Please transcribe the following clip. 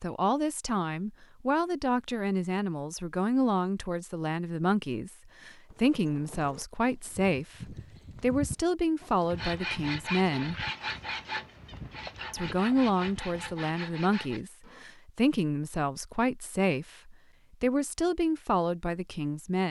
though all this time, while the doctor and his animals were going along towards the land of the monkeys, thinking themselves quite safe, they were still being followed by the king's men. They were going along towards the land of the monkeys, thinking themselves quite safe, they were still being followed by the king's men.